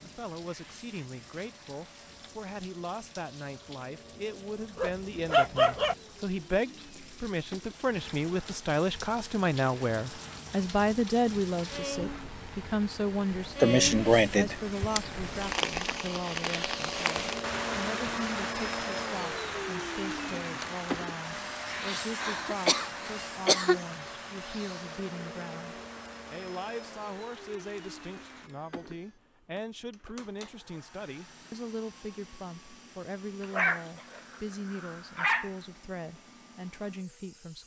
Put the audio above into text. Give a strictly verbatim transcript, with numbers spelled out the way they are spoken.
The fellow was exceedingly grateful, for had he lost that ninth life it would have been the end of him, so he begged permission to furnish me with the stylish costume I now wear. As by the dead we love to sit, become so wonders fain, permission granted. As for the lost we grapple, till all the rest are fled, and everything but fitful sloth and scarce cares all around, or grisly frost, first autumn morn, will heal the beating ground. A live sawhorse is a distinct novelty, and should prove an interesting study. There's a little figure plump, for every little mole, busy needles and spools of thread, and trudging feet from